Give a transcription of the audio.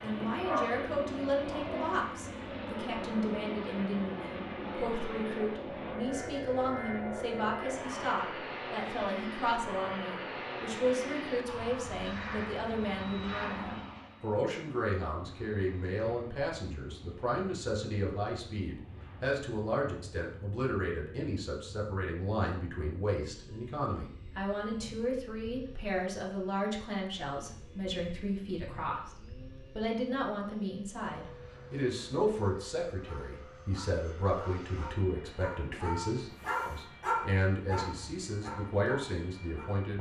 "Then why in Jericho do you let him take the box?" the captain demanded indignantly. Quoth the recruit, "Me speak along him, say Bacchus he stop. That fella he cross along me," which was the recruit's way of saying that the other man would run him. For ocean greyhounds carrying mail and passengers, the prime necessity of high speed has to a large extent obliterated any such separating line between waste and economy. I wanted 2 or 3 pairs of the large clamshells measuring 3 feet across, but I did not want them to be inside. "It is Snowford's secretary," he said abruptly to the 2 expectant faces, and as he ceases, the choir sings the appointed